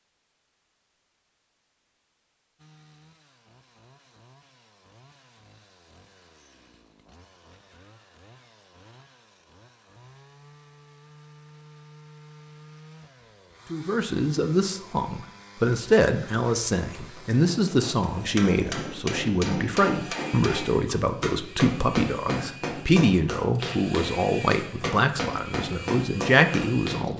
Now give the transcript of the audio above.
Two verses of the song, but instead Alice sang, and this is the song she made up so she wouldn't be frightened. Remember stories about those two puppy dogs, Petey, you know, who was all white with a black spot on his nose, and Jackie, who was all